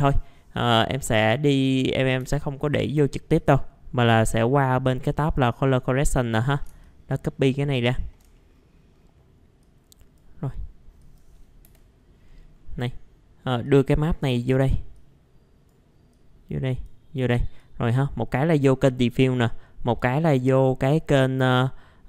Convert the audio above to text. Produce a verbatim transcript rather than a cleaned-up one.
thôi. À, em sẽ đi em em sẽ không có để vô trực tiếp đâu, mà là sẽ qua bên cái tab là color correction nè ha. Đó, copy cái này ra. Rồi. Này, à, đưa cái map này vô đây. Vô đây, vô đây. Rồi ha, một cái là vô kênh diffuse nè, một cái là vô cái kênh uh,